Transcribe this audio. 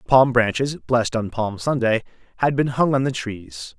Palm branches, blessed on Palm Sunday, had been hung on the trees.